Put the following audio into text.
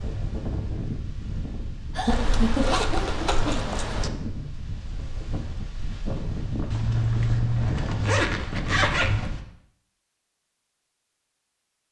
(no speech)